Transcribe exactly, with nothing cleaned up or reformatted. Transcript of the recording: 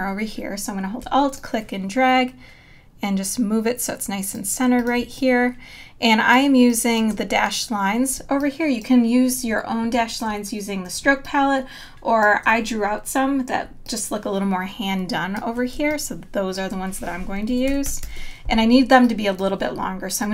over here. So I'm going to hold Alt, click and drag and just move it so it's nice and centered right here. And I am using the dashed lines over here. You can use your own dashed lines using the stroke palette, or I drew out some that just look a little more hand done over here. So those are the ones that I'm going to use. And I need them to be a little bit longer. So I'm